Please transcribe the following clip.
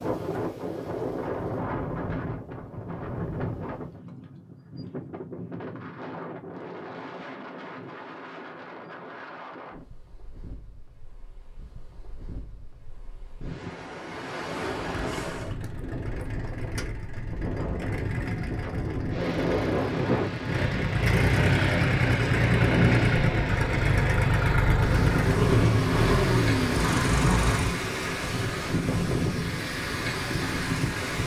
(no speech)